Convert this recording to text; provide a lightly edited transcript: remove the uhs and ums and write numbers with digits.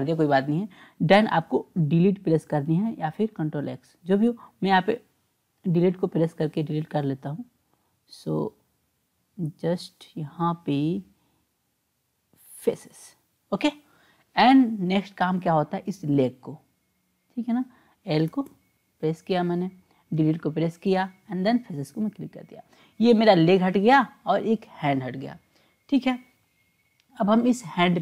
कोई बात नहीं है। डन आपको डिलीट प्रेस करनी है या फिर कंट्रोल एक्स, जो भी हो। मैं यहाँ पे डिलीट को प्रेस करके डिलीट कर लेता हूँ। सो जस्ट यहाँ पे फेसेस, ओके। एंड नेक्स्ट काम क्या होता है, इस लेग को, ठीक है ना, एल को प्रेस किया मैंने, डिलीट को प्रेस किया एंड देन फेसेस को मैं क्लिक कर दिया। ये मेरा लेग हट गया और एक हैंड हट गया, ठीक है। अब हम इस हैंड